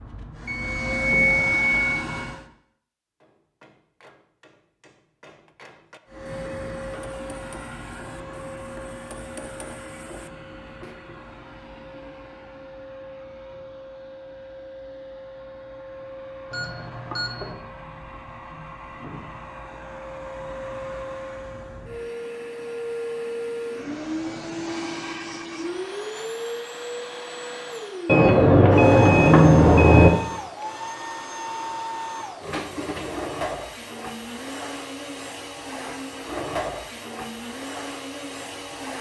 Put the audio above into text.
(no speech)